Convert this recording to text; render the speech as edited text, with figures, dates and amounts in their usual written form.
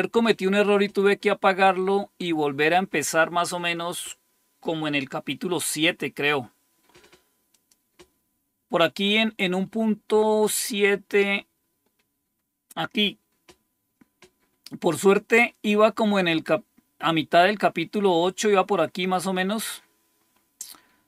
Cometí un error y tuve que apagarlo y volver a empezar más o menos como en el capítulo 7, creo. Por aquí en un punto 7, aquí, por suerte iba como en a mitad del capítulo 8, iba por aquí más o menos.